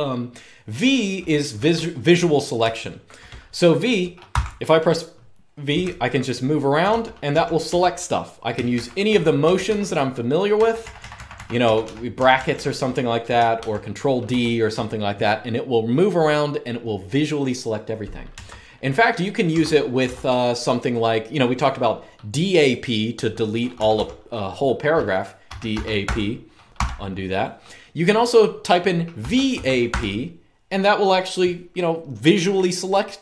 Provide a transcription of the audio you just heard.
V is visual selection. So V, if I press V, I can just move around and that will select stuff. I can use any of the motions that I'm familiar with, you know, brackets or something like that, or Control D or something like that, and it will move around and it will visually select everything. In fact, you can use it with something like, you know, we talked about DAP to delete a whole paragraph, DAP, undo that. You can also type in VAP, and that will actually, you know, visually select